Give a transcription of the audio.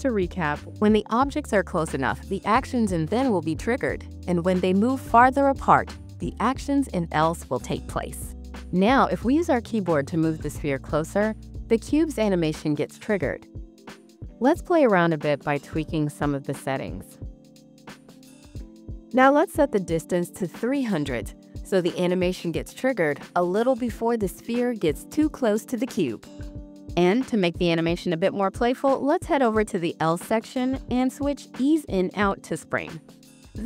To recap, when the objects are close enough, the actions in then will be triggered, and when they move farther apart, the actions in else will take place. Now, if we use our keyboard to move the sphere closer, the cube's animation gets triggered. Let's play around a bit by tweaking some of the settings. Now let's set the distance to 300, so the animation gets triggered a little before the sphere gets too close to the cube. And to make the animation a bit more playful, let's head over to the else section and switch ease in out to spring.